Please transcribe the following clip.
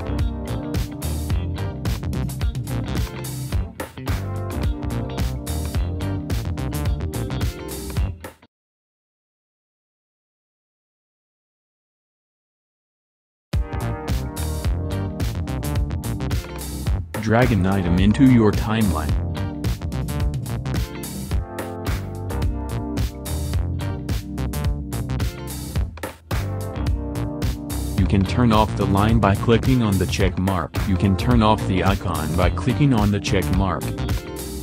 Drag an item into your timeline. You can turn off the line by clicking on the check mark. You can turn off the icon by clicking on the check mark.